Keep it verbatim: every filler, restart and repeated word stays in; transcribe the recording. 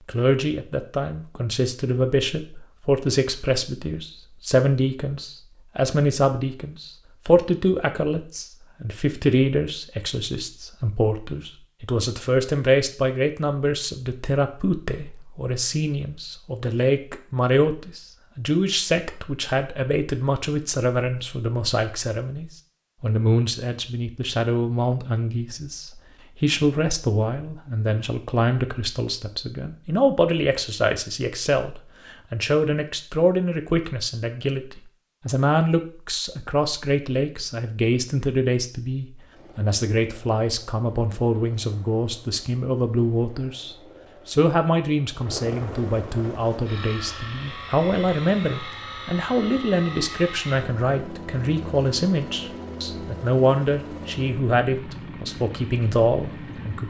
Clergy at that time consisted of a bishop, forty-six presbyters, seven deacons, as many subdeacons, forty-two acolytes, and fifty readers, exorcists, and porters. It was at first embraced by great numbers of the Therapeutae, or Essenians, of the Lake Mareotis, a Jewish sect which had abated much of its reverence for the Mosaic ceremonies. On the moon's edge beneath the shadow of Mount Angises, he shall rest a while, and then shall climb the crystal steps again. In all bodily exercises he excelled, and showed an extraordinary quickness and agility. As a man looks across great lakes, I have gazed into the days to be, and as the great flies come upon four wings of ghost to skim over blue waters, so have my dreams come sailing two by two out of the days to be. How well I remember it, and how little any description I can write can recall his image. But no wonder she who had it was for keeping it all, and could